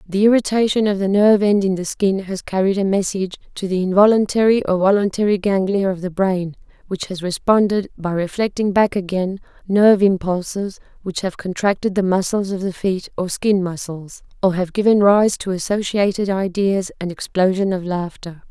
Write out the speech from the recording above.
The irritation of the nerve end in the skin has carried a message to the involuntary or voluntary ganglia of the brain, which has responded by reflecting back again nerve impulses which have contracted the muscles of the feet or skin muscles, or have given rise to associated ideas and explosion of laughter.